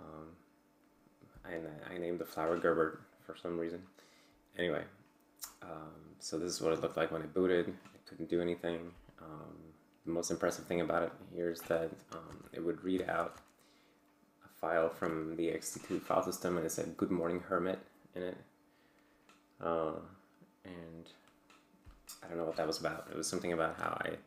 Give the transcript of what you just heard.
I named the flower Gerbert for some reason. Anyway, so this is what it looked like when it booted. It couldn't do anything. The most impressive thing about it here is that it would read out a file from the ext2 file system, and it said "Good Morning Hermit" in it. And I don't know what that was about. It was something about how I